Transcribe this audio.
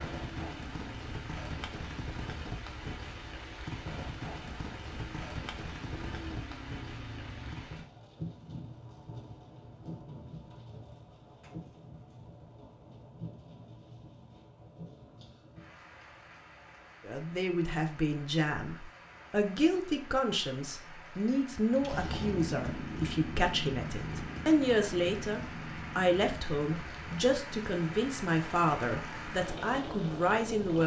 They would have been jam. A guilty conscience needs no accuser if you catch him at it. 10 years later, I left home just to convince my father that I could rise in the world